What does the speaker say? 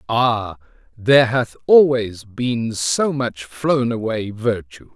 Ah, there hath always been so much flown away virtue.